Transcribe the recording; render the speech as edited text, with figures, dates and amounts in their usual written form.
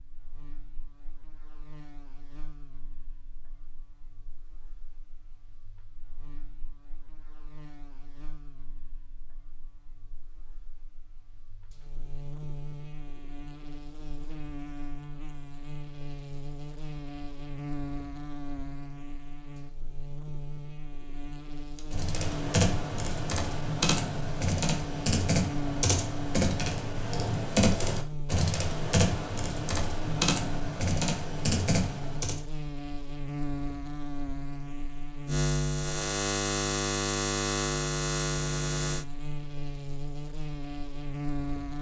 (no speech)